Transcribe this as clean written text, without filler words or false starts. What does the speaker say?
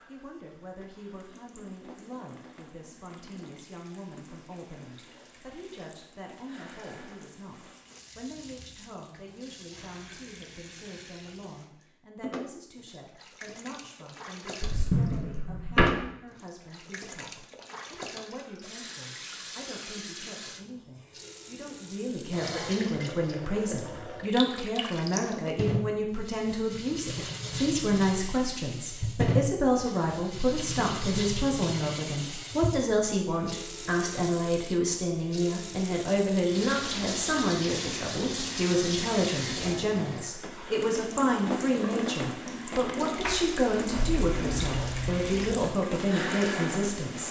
He wondered whether he were harboring love for this spontaneous young woman from Albany, but he judged that on the whole he was not. When they reached home they usually found tea had been served on the lawn, and that Mrs. Touchett had not shrunk from the extremity of handing her husband his cup. "I don't know what you care for. I don't think you care for anything. You don't really care for England when you praise it. You don't care for America even when you pretend to abuse it." These were nice questions, but Isabel's arrival put a stop to his puzzling over them. "What does Elsie want?" asked Adelaide, who was standing near, and had overheard enough to have some idea of the trouble. She was intelligent and generous. It was a fine, free nature. But what was she going to do with herself? There would be little hope of any great resistance.